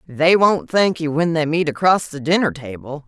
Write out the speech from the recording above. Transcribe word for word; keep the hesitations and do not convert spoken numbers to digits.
They won't thank you when they meet across the dinner table.